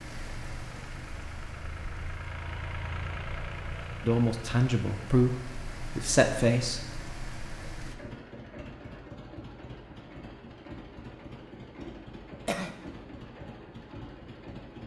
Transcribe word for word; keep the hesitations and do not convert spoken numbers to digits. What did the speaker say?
The almost tangible proof with set face.